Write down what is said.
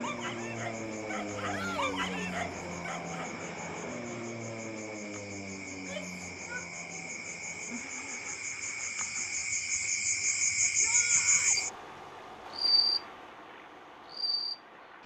(no speech)